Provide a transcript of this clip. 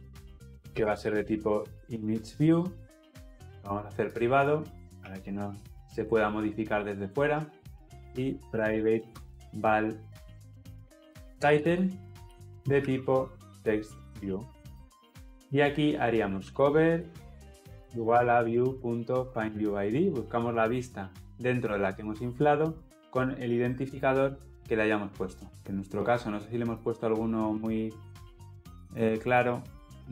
que va a ser de tipo ImageView. Vamos a hacer privado para que no se pueda modificar desde fuera. Y private val title de tipo TextView. Y aquí haríamos cover igual a view.findViewID. Buscamos la vista dentro de la que hemos inflado con el identificador que le hayamos puesto. Que en nuestro caso, no sé si le hemos puesto alguno muy claro,